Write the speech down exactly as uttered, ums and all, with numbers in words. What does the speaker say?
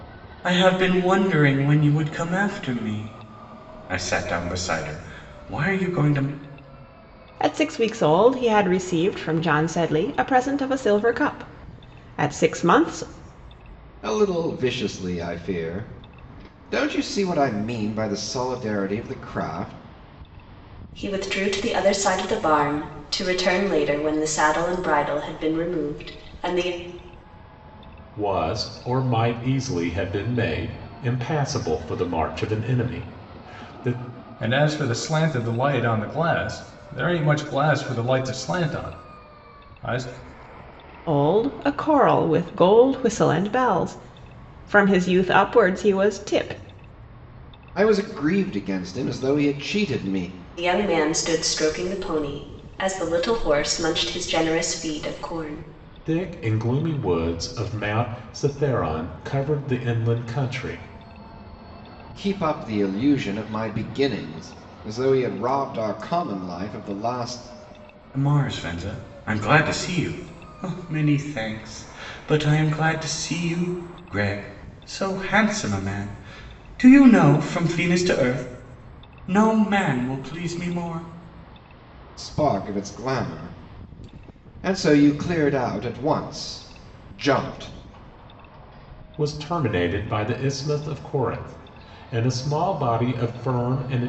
I have been wondering when you would come after me. I sat down beside her. Why are you going to... At six weeks old, he had received from John Sedley a present of a silver cup. At six months... A little viciously, I fear. Don't you see what I mean by the solidarity of the craft? He withdrew to the other side of the barn, to return later when the saddle and bridle had been removed, and the... was, or might easily have been made, impassable for the march of an enemy. The... And as for the slant of the light on the glass, there ain't much glass for the light to slant on. I... Old, a choral with gold whistle and bells. From his youth upwards he was tip. I was aggrieved against him as though he had cheated me. The young man stood stroking the pony, as the little horse munched his generous feed of corn. Thick and gloomy woods of Mount Cithaeron covered the inland country. Keep up the illusion of my beginnings, as though he had robbed our common life of the last... Mars, Venza, I'm glad to see you. Oh, many thanks, but I am glad to see you, Greg. So handsome a man. Do you know, from Venus to Earth, no man will please me more. Spark of its glamour. And so you cleared out at once, jumped. Was terminated by the Isthmus of Corinth, and a small body of firm and